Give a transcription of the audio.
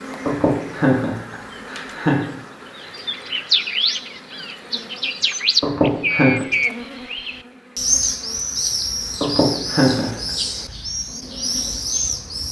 (no speech)